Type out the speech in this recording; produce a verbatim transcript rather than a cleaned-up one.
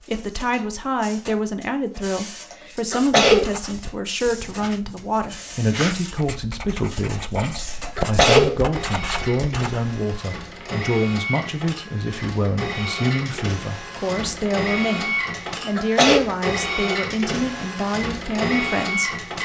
If the tide was high, there was an added thrill, for some of the contestants were sure to run into the water. In a dirty court in Spitalfields once, I found a goldsmith strawing his own water and drawing as much of it as if he were in a consuming fever. Of course, there were many, and during their lives they were intimate and valued family friends